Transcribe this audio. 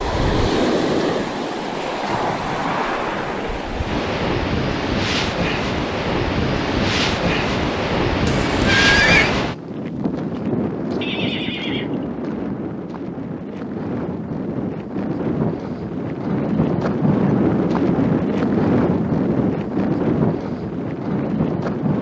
(no speech)